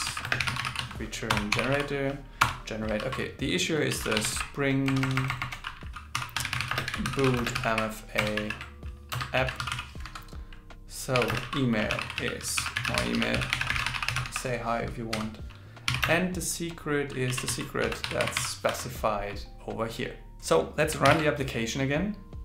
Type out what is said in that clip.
return generator, generate. Okay, the issue is the Spring Boot MFA app. So email is my email. Say hi if you want. And the secret is the secret that's specified over here. So let's run the application again.